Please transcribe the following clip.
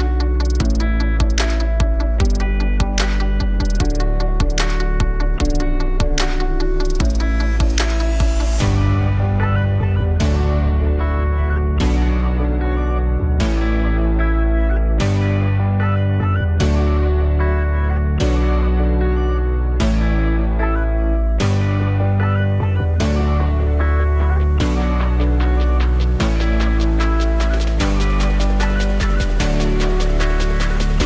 (no speech)